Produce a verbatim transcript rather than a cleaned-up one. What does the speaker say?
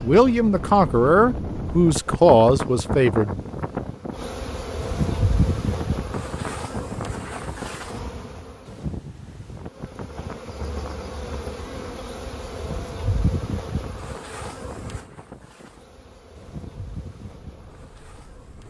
William the Conqueror, whose cause was favored.